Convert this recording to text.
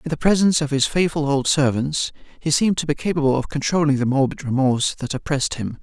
In the presence of his faithful old servants, he seemed to be capable of controlling the morbid remorse that oppressed him.